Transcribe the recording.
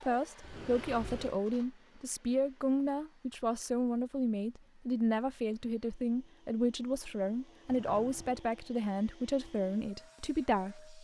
First, Loki offered to Odin the spear Gungnir, which was so wonderfully made that it never failed to hit the thing at which it was thrown, and it always sped back to the hand which had thrown it. To be dark.